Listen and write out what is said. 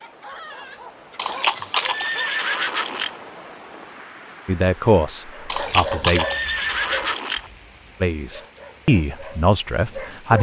Their course after David Blaze. Nozdrev had